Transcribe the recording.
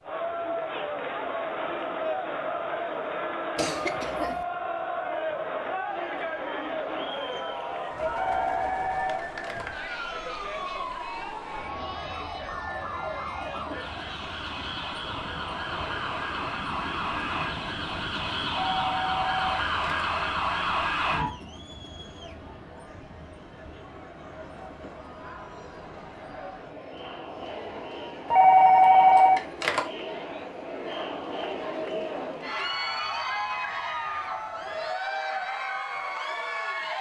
(no speech)